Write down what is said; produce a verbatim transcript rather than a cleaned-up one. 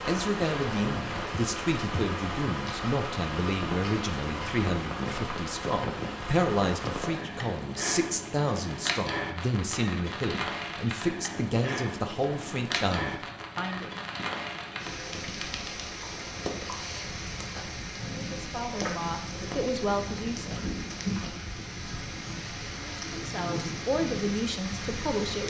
Ezra Gabaldon, this treaty called Dragoons, not, I believe, were originally three hundred fifty strong, paralyzed the French column six thousand strong, then ascending the hill, and fixed the gaze of the whole French army. Find it. His father-in-law, it was well to do so. Themselves or the Venetians could publish it